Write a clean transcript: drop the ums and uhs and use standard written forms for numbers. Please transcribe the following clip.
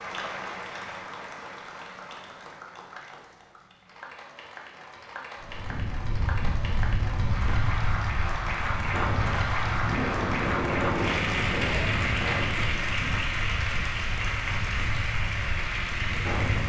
(no speech)